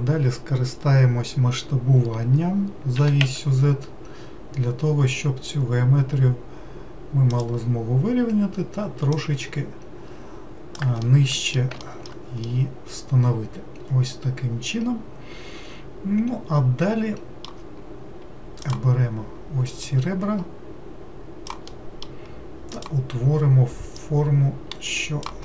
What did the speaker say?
Далі скористаємось масштабуванням за вісю Z для того, щоб цю геометрію ми мали змогу вирівняти та трошечки нижче її встановити. Ось таким чином. Ну, а далі беремо ось ці ребра та утворимо форму, що